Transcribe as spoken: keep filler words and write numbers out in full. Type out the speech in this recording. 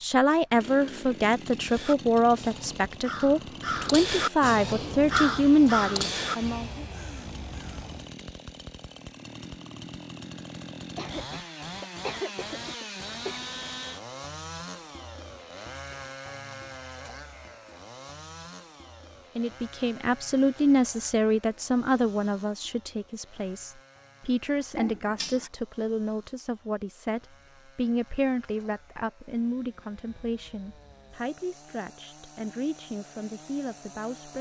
Shall I ever forget the triple horror of that spectacle? twenty-five or thirty human bodies among and it became absolutely necessary that some other one of us should take his place. Peters and Augustus took little notice of what he said, being apparently wrapped up in moody contemplation. Tightly stretched and reaching from the heel of the bowsprit